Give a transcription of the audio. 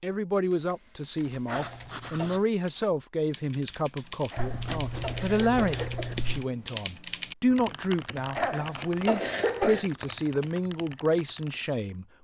Everybody was up to see him off, and Marie herself gave him his cup of coffee at the party. "But Alaric," she went on, "do not droop now, love, will you? Pretty to see the mingled grace and shame